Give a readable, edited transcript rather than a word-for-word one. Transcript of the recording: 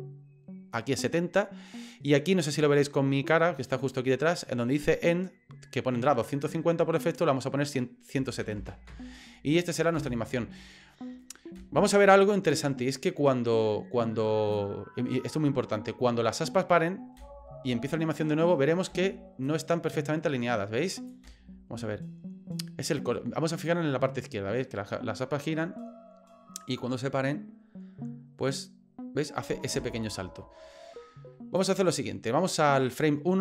Aquí es 70. Y aquí, no sé si lo veréis con mi cara, que está justo aquí detrás, en donde dice end, que pondrá 250 por defecto, le vamos a poner 170. Y esta será nuestra animación. Vamos a ver algo interesante, y es que esto es muy importante, cuando las aspas paren y empieza la animación de nuevo, veremos que no están perfectamente alineadas, ¿veis? Vamos a ver. Vamos a fijarnos en la parte izquierda, ¿veis? Que las aspas giran y cuando se paren, pues, ¿veis? Hace ese pequeño salto. Vamos a hacer lo siguiente, vamos al frame 1.